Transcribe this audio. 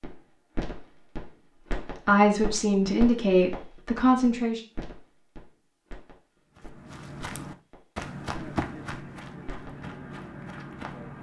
Eyes which seem to indicate the concentration.